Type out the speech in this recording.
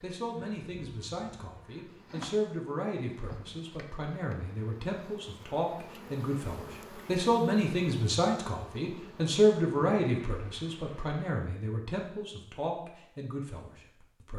They sold many things besides coffee and served a variety of purposes, but primarily they were temples of talk and good fellowship. They sold many things besides coffee and served a variety of purposes, but primarily they were temples of talk and good fellowship.